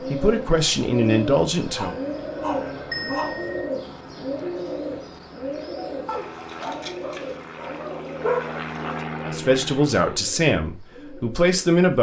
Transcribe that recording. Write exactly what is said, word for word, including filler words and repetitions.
He put a question in an indulgent tone. Passed vegetables out to Sam, who placed them in a